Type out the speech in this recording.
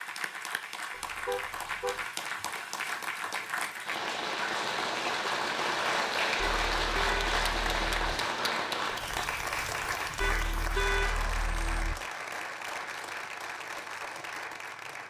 (no speech)